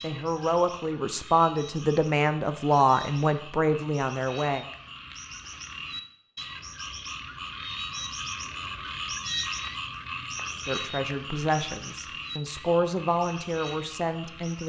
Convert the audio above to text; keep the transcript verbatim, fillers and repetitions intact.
They heroically responded to the demand of law and went bravely on their way. Their treasured possessions and scores of volunteers were sent into the